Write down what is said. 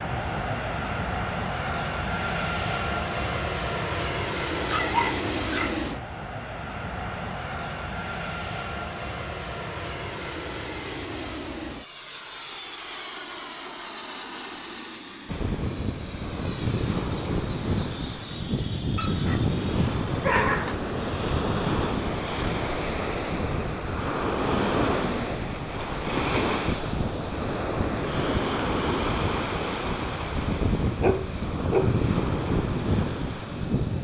(no speech)